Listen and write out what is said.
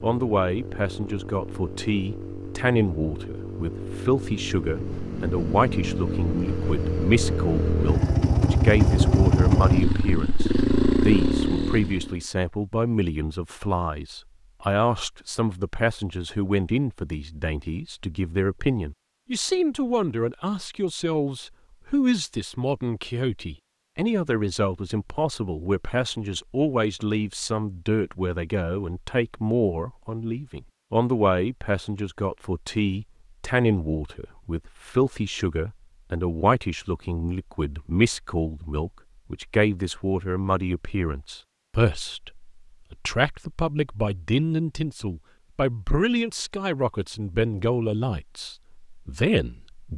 On the way, passengers got for tea tannin water with filthy sugar and a whitish-looking liquid mystical milk, which gave this water a muddy appearance. These were previously sampled by millions of flies. I asked some of the passengers who went in for these dainties to give their opinion. You seem to wonder and ask yourselves, who is this modern Quixote? Any other result is impossible where passengers always leave some dirt where they go and take more on leaving. On the way, passengers got for tea tannin water with filthy sugar and a whitish-looking liquid miscalled milk, which gave this water a muddy appearance. First, attract the public by din and tinsel, by brilliant skyrockets and Bengola lights. Then,